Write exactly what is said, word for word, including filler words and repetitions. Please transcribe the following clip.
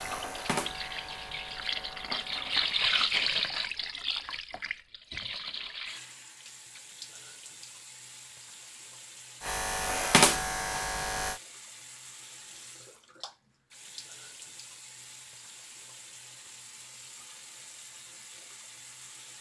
(no speech)